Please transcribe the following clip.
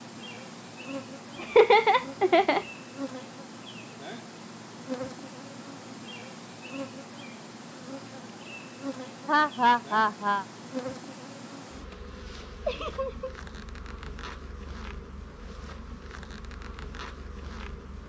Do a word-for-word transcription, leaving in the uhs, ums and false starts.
Ha ha ha ha.